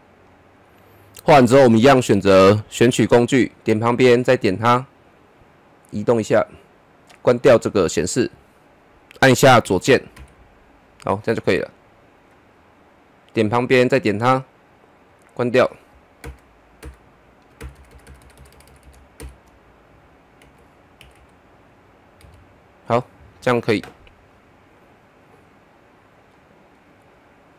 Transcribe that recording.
画完之后，我们一样选择选取工具，点旁边，再点它，移动一下，关掉这个显示，按一下左键，好，这样就可以了。点旁边，再点它，关掉。好，这样可以。